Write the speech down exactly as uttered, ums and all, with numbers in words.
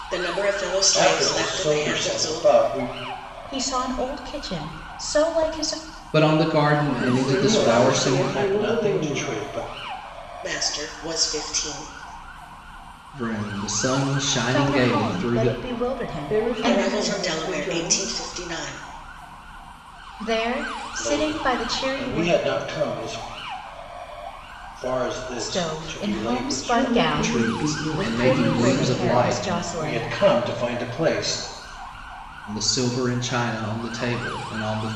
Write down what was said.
The number of fellow slaves left the land of Zulfa. He saw an old kitchen, so like his own. But on the garden and into this flower scene, nothing to trade but. Master was fifteen. Vroom, the sun was shining gaily through the. It bewildered him. Arrival from Delaware, eighteen fifty-nine. There, sitting by the cheery we had not come as far as this. Stove in homespun gown, trees and making gleams of light. We had come to find a place. And the silver and china on the table and on the